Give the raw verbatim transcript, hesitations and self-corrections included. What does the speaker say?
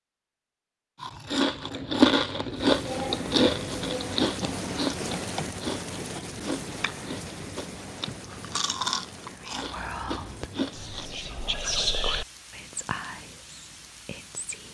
Its eyes, it sees